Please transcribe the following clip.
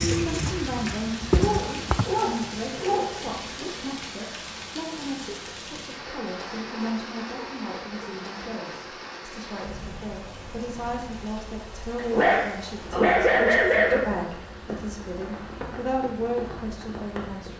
But his eyes had lost that thrilling friendship to his bed with his footing. Without a word questioned everyone's